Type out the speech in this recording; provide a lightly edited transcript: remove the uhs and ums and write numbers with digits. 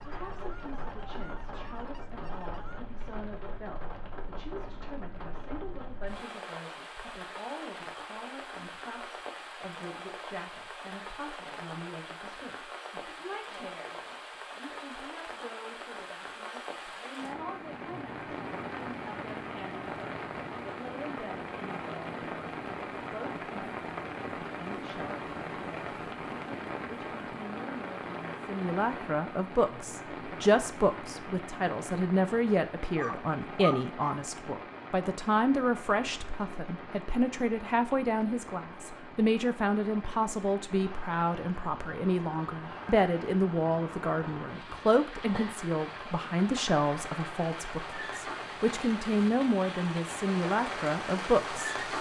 Perhaps in case of the chance, Charles and Maud could be sewn over the belt, but she was determined to have single little bunches of roses covered all over the collar and cuffs of the jacket, and if possible on the edge of the skirt. My chair. You can have to go for the bathroom, and then I'll get my mask and have them handle it. But lay in bed in the bed, both and the shelf, which contained no more than a simulacra of books. Just books with titles that had never yet appeared on any honest book. By the time the refreshed Puffin had penetrated halfway down his glass, the Major found it impossible to be proud and proper any longer, embedded in the wall of the garden room, cloaked and concealed behind the shelves of a false bookcase, which contained no more than this simulacra of books.